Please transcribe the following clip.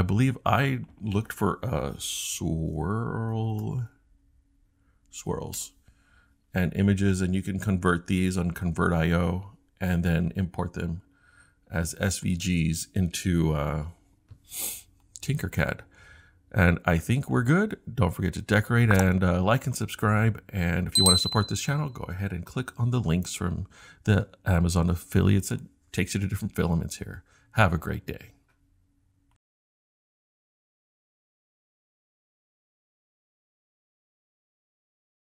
I believe I looked for swirls and images, and you can convert these on Convert.io and then import them as SVGs into Tinkercad. And I think we're good. Don't forget to decorate and like and subscribe. And if you want to support this channel, go ahead and click on the links from the Amazon affiliates. It takes you to different filaments here. Have a great day.